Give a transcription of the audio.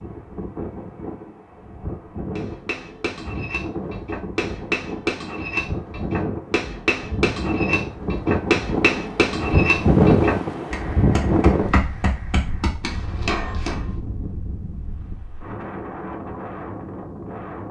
(no speech)